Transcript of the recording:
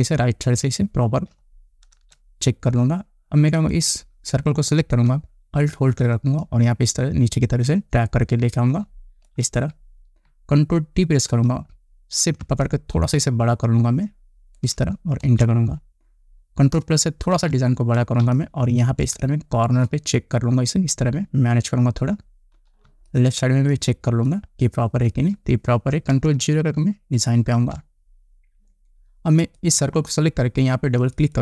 इसे right side से इसे प्रॉपर चेक कर लूँगा। अब मैं क्या इस सर्कल को सिलेक्ट करूँगा, अल्ट होल्ड कर रखूँगा और यहाँ पे इस तरह नीचे की तरफ से ड्रैग करके लेके आऊँगा। इस तरह कंट्रोल टी प्रेस करूँगा, शिफ्ट पकड़ के थोड़ा सा इसे बड़ा कर लूँगा मैं इस तरह और एंटर करूँगा। कंट्रोल प्लस से थोड़ा सा डिज़ाइन को बड़ा करूँगा मैं और यहाँ पे इस तरह मैं कॉर्नर पे चेक कर लूँगा, इसे इस तरह मैं मैनेज करूँगा। थोड़ा लेफ्ट साइड में भी चेक कर लूँगा कि प्रॉपर है कि नहीं, तो ये प्रॉपर है। कंट्रोल 0 करके मैं डिज़ाइन पे आऊँगा। अब मैं इस सर्कल को सेलेक्ट करके यहाँ पे डबल क्लिक